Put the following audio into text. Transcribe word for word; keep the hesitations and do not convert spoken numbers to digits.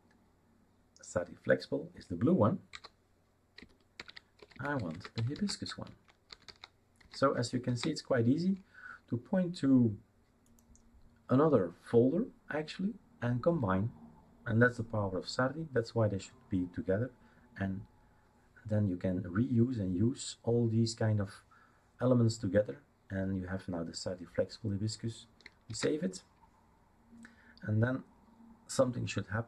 Study flexible is the blue one. I want the hibiscus one. So as you can see, it's quite easy to point to another folder actually and combine, and that's the power of Sardi. That's why they should be together, and then you can reuse and use all these kind of elements together, and you have now the Sardi flexible hibiscus. We save it, and then something should happen.